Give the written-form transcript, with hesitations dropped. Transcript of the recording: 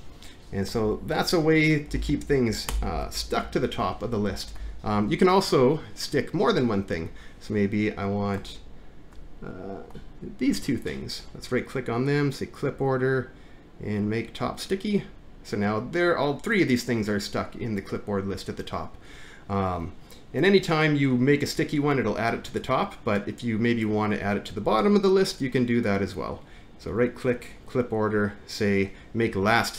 And so that's a way to keep things stuck to the top of the list. You can also stick more than one thing. So maybe I want these two things. Let's right click on them, say clip order, and make top sticky. So now all three of these things are stuck in the clipboard list at the top. And anytime you make a sticky one, it'll add it to the top, but if you maybe want to add it to the bottom of the list, you can do that as well. So right click, clip order, say make last